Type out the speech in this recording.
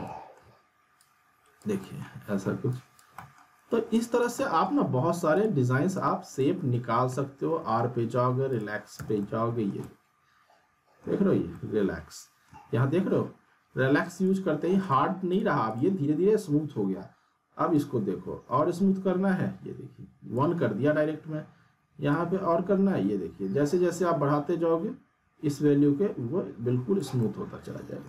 देखिए ऐसा कुछ। तो इस तरह से आप ना बहुत सारे डिजाइन्स आप शेप निकाल सकते हो। आर पे जाओगे, रिलैक्स पे जाओगे, ये देख रहे हो, ये रिलैक्स, यहाँ देख रहे हो रिलैक्स यूज करते ही हार्ड नहीं रहा, अब ये धीरे धीरे स्मूथ हो गया। अब इसको देखो और स्मूथ करना है, ये देखिए 1 कर दिया डायरेक्ट में, यहाँ पे और करना है, ये देखिए जैसे जैसे आप बढ़ाते जाओगे इस वैल्यू के वो बिल्कुल स्मूथ होता चला जाएगा।